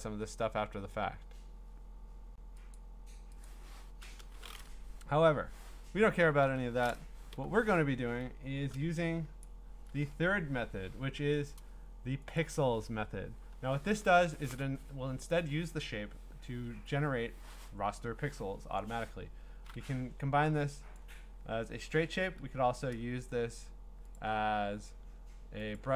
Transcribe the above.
some of this stuff after the fact. However, we don't care about any of that. What we're going to be doing is using the third method, which is the pixels method. Now what this does is it will instead use the shape to generate raster pixels automatically. We can combine this as a straight shape. We could also use this as a brush